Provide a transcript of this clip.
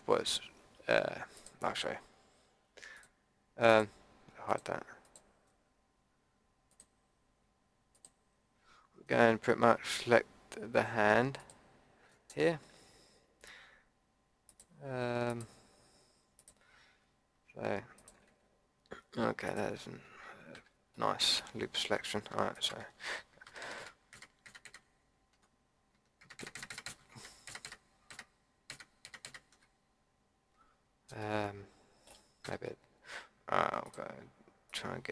was actually hard that. We're going to pretty much select the hand here. Okay, that is a nice loop selection. Alright, so maybe I'll go try and get